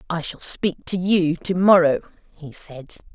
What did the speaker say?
"I shall speak to you tomorrow," he said.